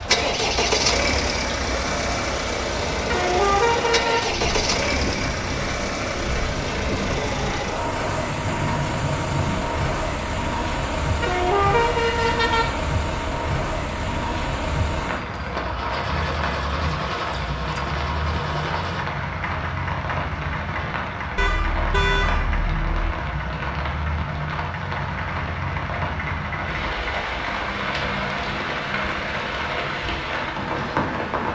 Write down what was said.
(no speech)